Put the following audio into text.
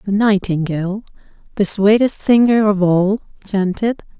The nightingale, the sweetest singer of all, chanted,